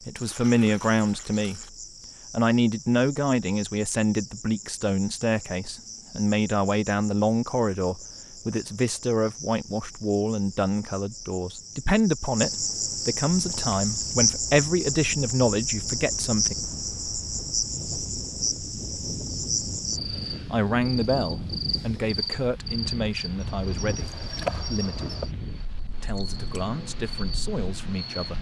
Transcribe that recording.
It was familiar ground to me, and I needed no guiding as we ascended the bleak stone staircase and made our way down the long corridor with its vista of whitewashed wall and dun-coloured doors. Depend upon it, there comes a time when for every addition of knowledge you forget something. I rang the bell and gave a curt intimation that I was ready. Limited. Tells at a glance different soils from each other.